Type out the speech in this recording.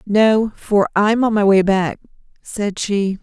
"No, for I'm on my way back," said she.